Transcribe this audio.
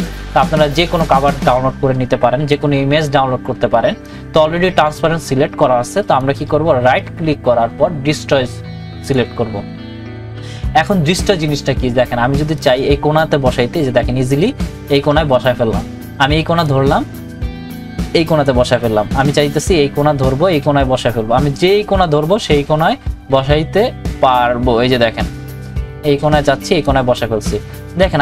তো আপনারা যে কোনো কভার ডাউনলোড করে নিতে পারেন, যে কোনো ইমেজ ডাউনলোড করতে পারেন। তো অলরেডি ট্রান্সপারেন্ট সিলেক্ট করা আছে, তো আমরা কি করব, রাইট ক্লিক করার পর ডিস্ট্রয় সিলেক্ট করব। এখন ডিস্ট্রয় জিনিসটা কি দেখেন, আমি যদি চাই এই কোণাতে বসাইতে, যে দেখেন ইজিলি এই কোণায় বসায় ফেললাম, আমি এই কোণা ধরলাম, এই কোণাতে বসায় ফেললাম। আমি চাইতেছি এই কোণা ধরবো, এই কোণায় বসায় ফেলবো। আমি যেই কোণা ধরবো সেই কোণায় বসাইতে পারবো। এই যে দেখেন এই কোণায় যাচ্ছি, এই কোণায় বসায় ফেলছি। দেখেন